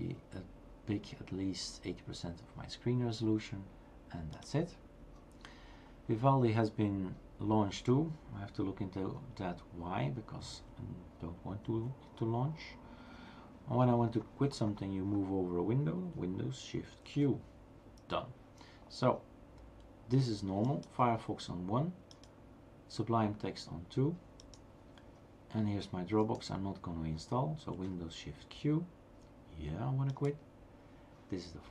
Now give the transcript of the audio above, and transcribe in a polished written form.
pick at least 80% of my screen resolution, and that's it. Vivaldi has been launched too. I have to look into that why, because I don't want to launch. And when I want to quit something, you move over a window, Windows Shift Q, done. So this is normal, Firefox on 1, Sublime Text on 2, and here's my Dropbox. I'm not going to install, so Windows Shift Q, yeah, I want to quit. This is the